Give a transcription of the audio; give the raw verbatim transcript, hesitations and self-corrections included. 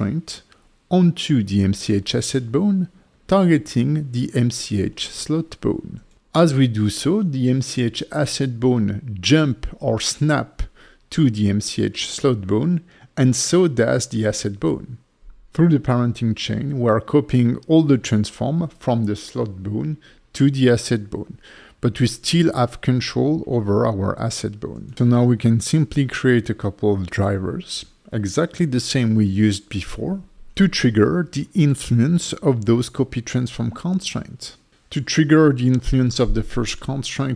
right, onto the M C H asset bone, targeting the M C H slot bone. As we do so, the M C H asset bone jump or snap to the M C H slot bone, and so does the asset bone. Through the parenting chain, we are copying all the transform from the slot bone to the asset bone, but we still have control over our asset bone. So now we can simply create a couple of drivers, exactly the same we used before, to trigger the influence of those copy transform constraints. To trigger the influence of the first constraint,